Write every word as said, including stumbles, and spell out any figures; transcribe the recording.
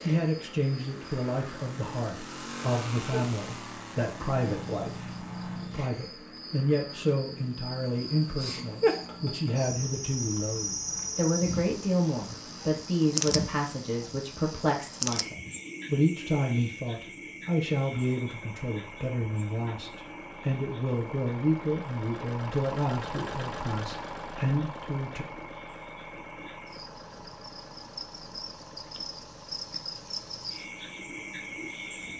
He had exchanged it for a life of the hearth, of the family, that private life, private, and yet so entirely impersonal, which he had hitherto loathed. There was a great deal more, but these were the passages which perplexed Larkin. But each time he thought, I shall be able to control it better than the last, and it will grow weaker and weaker until at last it will pass and to return.